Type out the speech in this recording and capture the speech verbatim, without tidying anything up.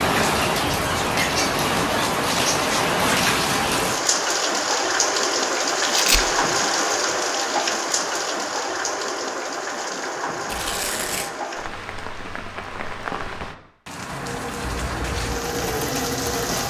(no speech)